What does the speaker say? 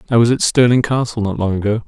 I was at Stirling Castle not long ago.